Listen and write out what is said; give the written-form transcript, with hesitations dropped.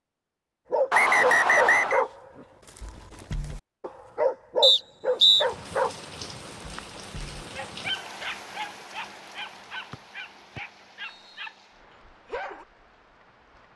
(no speech)